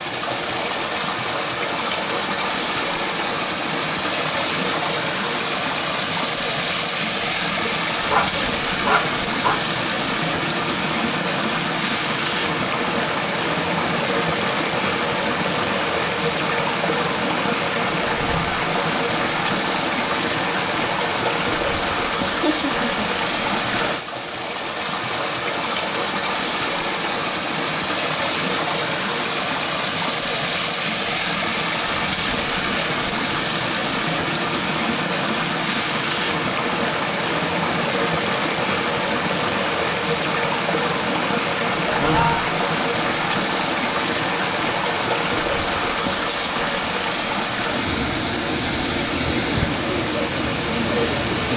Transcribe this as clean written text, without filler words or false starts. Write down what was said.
(no speech)